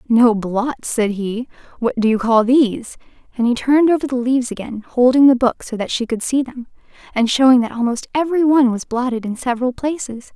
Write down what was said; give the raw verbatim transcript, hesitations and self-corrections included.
"No blots," said he. "What do you call these?" And he turned over the leaves again, holding the book so that she could see them, and showing that almost every one was blotted in several places.